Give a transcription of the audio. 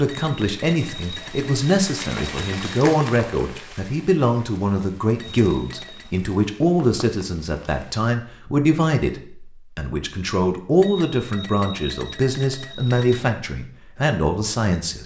To accomplish anything, it was necessary for him to go on record that he belonged to one of the great guilds into which all the citizens at that time were divided, and which controlled all the different branches of business and manufacturing, and all the sciences.